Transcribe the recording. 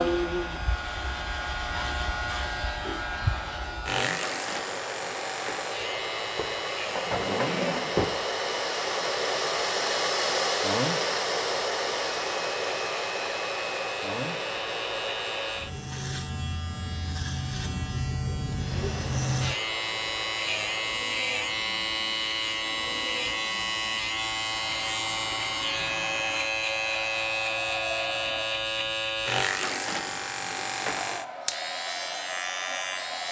(no speech)